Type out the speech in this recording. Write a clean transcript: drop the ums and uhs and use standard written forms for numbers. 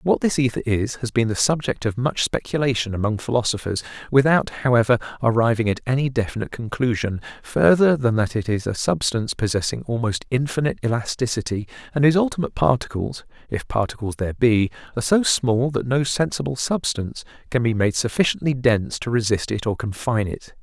What this ether is has been the subject of much speculation among philosophers, without, however, arriving at any definite conclusion, further than that it is a substance possessing almost infinite elasticity, and whose ultimate particles, if particles there be, are so small that no sensible substance can be made sufficiently dense to resist it or confine it.